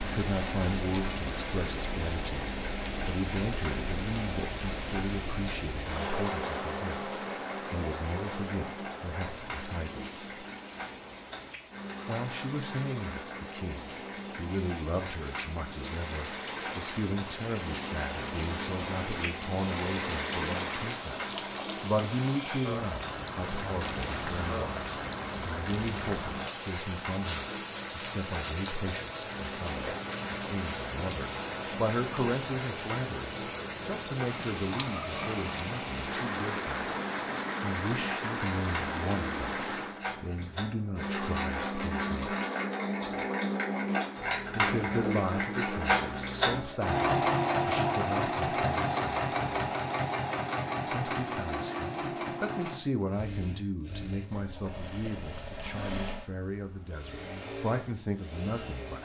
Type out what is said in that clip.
could not find words to express its gratitude, but he begged her to believe that he fully appreciated the importance of her gift and would never forget her help or kindness. While she was saying this, the king, who really loved her as much as ever, was feeling terribly sad at being so rapidly torn away from his beloved princess. But he knew too well how powerful the fairy was, and really hoped to escape him from her, except by any patience or help the king could offer, by her caresses and flatteries, just to make her believe that there was nothing too good for her. "I wish you to know one thing, then you do not try to please me." He said goodbye to the princess so sadly that she could not help but listen. "Just to please you, let me see what I can do to make myself agreeable to the charming fairy of the desert, for I can think of nothing but